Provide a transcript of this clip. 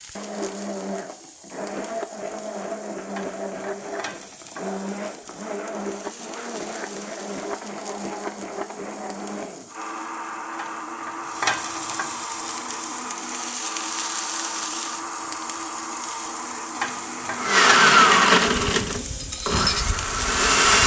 (no speech)